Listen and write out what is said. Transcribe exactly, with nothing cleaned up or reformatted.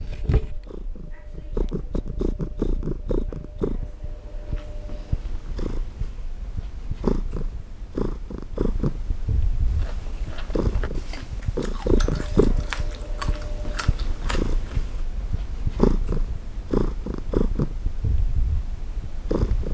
(no speech)